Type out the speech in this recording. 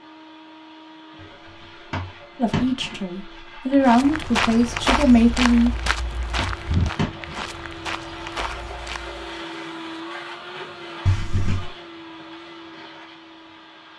of each tree, and around it we placed sugar maple leaf.